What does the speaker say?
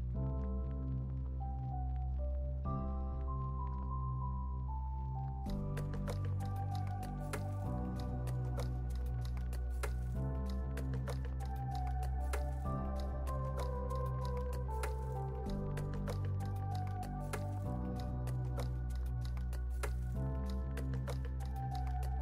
(no speech)